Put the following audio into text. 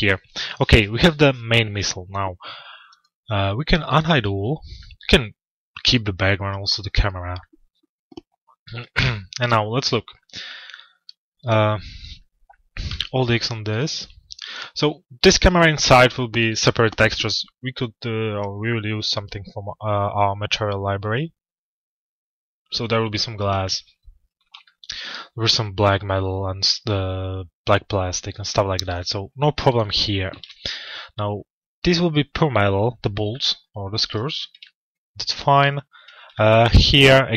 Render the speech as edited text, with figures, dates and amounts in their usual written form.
gear. Okay, we have the main missile now. We can unhide all. We can keep the background, also the camera. And now let's look. All the X on this. So this camera inside will be separate textures. We could or we will use something from our material library. So there will be some glass, there's some black metal and the black plastic and stuff like that. So no problem here. Now this will be pure metal, the bolts or the screws. That's fine. Here